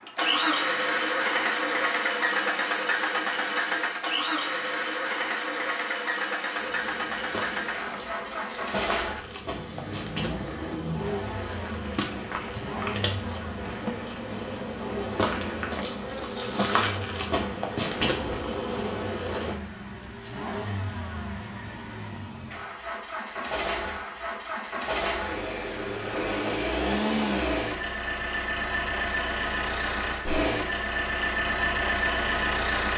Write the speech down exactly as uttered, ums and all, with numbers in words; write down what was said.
(no speech)